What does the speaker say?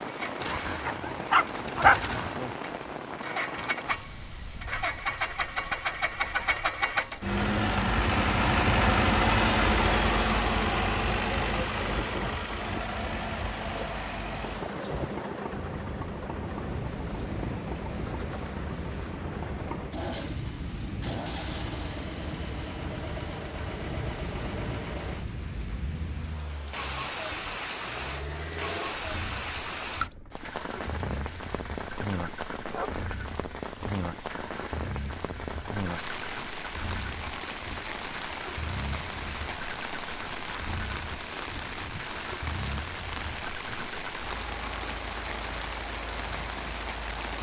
(no speech)